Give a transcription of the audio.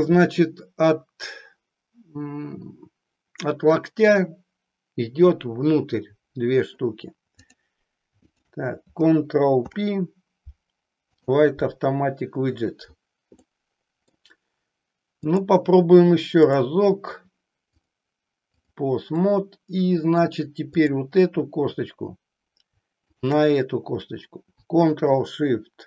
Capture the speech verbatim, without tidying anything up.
Значит, от, от локтя идет внутрь две штуки. Так, контрол-P, Light Automatic Widget. Ну, попробуем еще разок. Post-Mode. И, значит, теперь вот эту косточку на эту косточку. контрол-Shift